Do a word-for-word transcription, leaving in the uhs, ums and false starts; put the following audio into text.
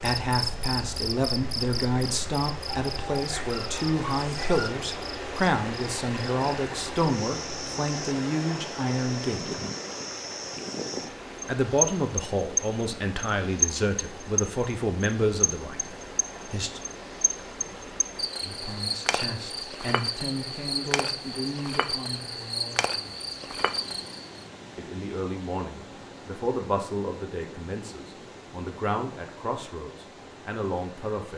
At half past eleven, their guide stopped at a place where two high pillars, crowned with some heraldic stonework, flanked a huge iron gate. At the bottom of the hall, almost entirely deserted, were the forty-four members of the Rite. History. Upon his chest, and ten candles gleamed upon the wall. In the early morning, before the bustle of the day commences, on the ground at crossroads and along thoroughfares,